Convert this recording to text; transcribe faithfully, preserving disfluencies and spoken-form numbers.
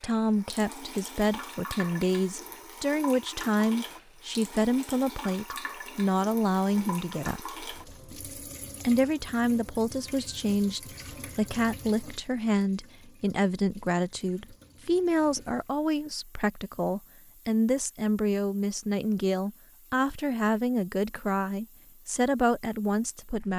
Tom kept his bed for ten days, during which time she fed him from a plate, not allowing him to get up. And every time the poultice was changed, the cat licked her hand in evident gratitude. Females are always practical, and this embryo Miss Nightingale, after having a good cry, set about at once to put